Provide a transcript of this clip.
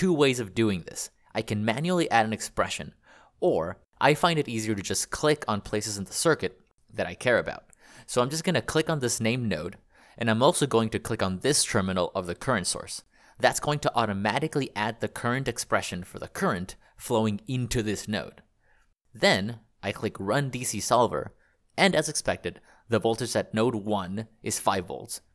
two ways of doing this. I can manually add an expression, or I find it easier to just click on places in the circuit that I care about. So I'm just going to click on this named node, and I'm also going to click on this terminal of the current source. That's going to automatically add the current expression for the current flowing into this node. Then I click Run DC Solver, and as expected, the voltage at node 1 is 5 volts,